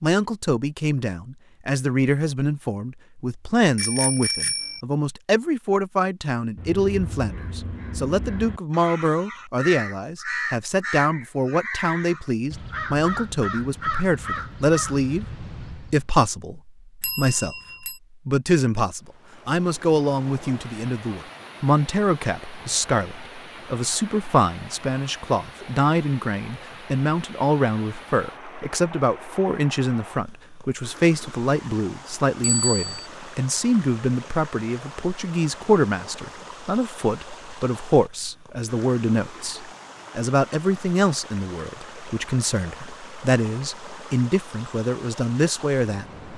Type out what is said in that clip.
My Uncle Toby came down, as the reader has been informed, with plans along with him of almost every fortified town in Italy and Flanders. So let the Duke of Marlborough, or the Allies, have set down before what town they pleased, my Uncle Toby was prepared for them. Let us leave, if possible, myself. But 'tis impossible. I must go along with you to the end of the world. Montero cap was scarlet, of a superfine Spanish cloth, dyed in grain, and mounted all round with fur, except about 4 inches in the front, which was faced with a light blue, slightly embroidered, and seemed to have been the property of a Portuguese quartermaster, not of foot, but of horse, as the word denotes, as about everything else in the world which concerned her. That is, indifferent whether it was done this way or that,